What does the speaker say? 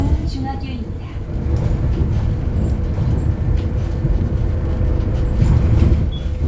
(no speech)